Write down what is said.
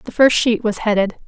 The first sheet was headed,